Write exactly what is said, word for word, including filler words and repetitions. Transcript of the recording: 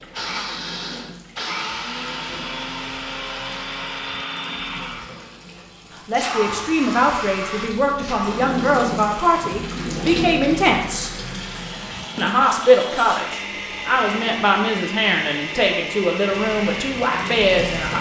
Lest the extreme of outrage would be worked upon the young girls of our party, became intense. In a hospital cottage, I was met by Missus Herndon and taken to a little room with two white beds and a